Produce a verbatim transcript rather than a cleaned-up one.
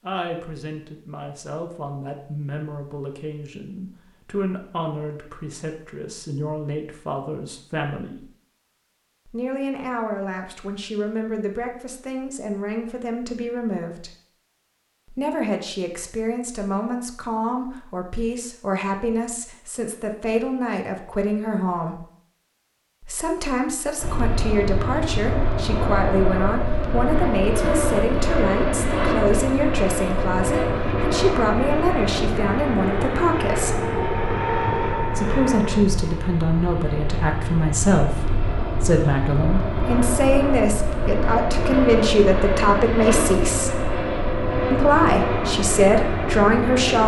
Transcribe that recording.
I presented myself on that memorable occasion to an honored preceptress in your late father's family. Nearly an hour elapsed when she remembered the breakfast things and rang for them to be removed. Never had she experienced a moment's calm or peace or happiness since the fatal night of quitting her home. Sometime subsequent to your departure, she quietly went on, one of the maids was setting to rights the clothes in your dressing closet, and she brought me a letter she found in one of the pockets. Suppose I choose to depend on nobody and to act for myself, said Magdalen. In saying this, it ought to convince you that the topic may cease. Comply, she said, drawing her shawl